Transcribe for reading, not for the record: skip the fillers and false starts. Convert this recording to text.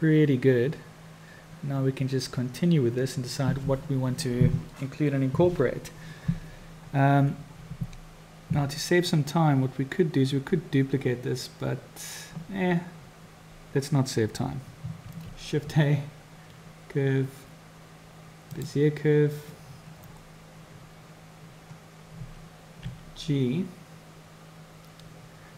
Pretty good. Now we can just continue with this and decide what we want to include and incorporate. Now to save some time, what we could do is we could duplicate this, but let's not save time. Shift A, curve, Bezier curve, G.